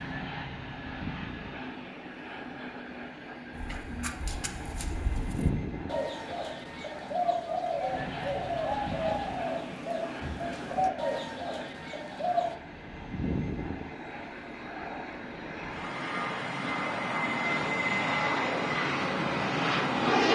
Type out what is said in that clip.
(no speech)